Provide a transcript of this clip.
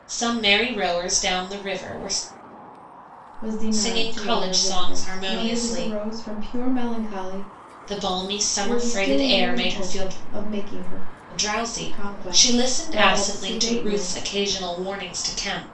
Some merry rowers down the river were singing college songs harmoniously. Rose from pure melancholy. The balmy, summer-freighted air made her feel drowsy. She listened absently to Ruth's occasional warnings to Kemp.